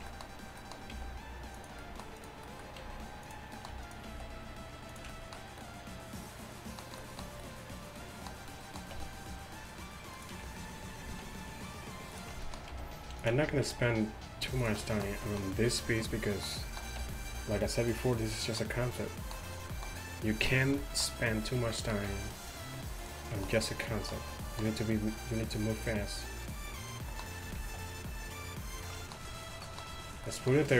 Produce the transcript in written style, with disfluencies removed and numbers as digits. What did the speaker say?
I'm not going to spend too much time on this piece because, like I said before, this is just a concept. You can't spend too much time on just a concept. You need to move fast. Let's put it there.